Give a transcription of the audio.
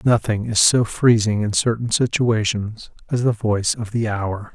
Nothing is so freezing in certain situations as the voice of the hour.